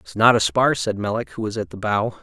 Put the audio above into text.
"It's not a spar," said Melek, who was at the bow.